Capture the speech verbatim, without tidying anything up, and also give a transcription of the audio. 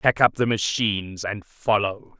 pack up the machines and follow.